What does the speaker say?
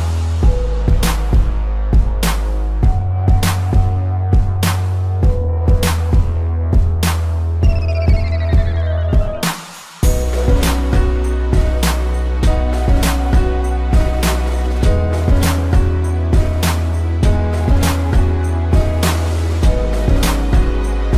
(no speech)